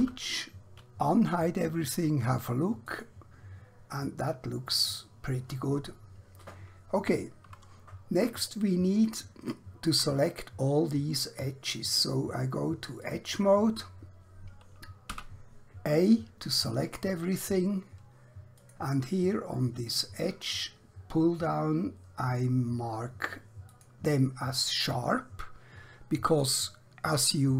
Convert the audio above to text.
unhide everything, have a look, and that looks pretty good. Okay, next we need to select all these edges. So I go to Edge Mode, A to select everything, and here on this edge pull down I mark them as sharp, because as you